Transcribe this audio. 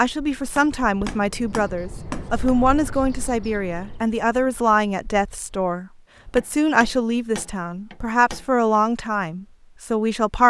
I shall be for some time with my 2 brothers, of whom one is going to Siberia, and the other is lying at death's door. But soon I shall leave this town, perhaps for a long time, so we shall part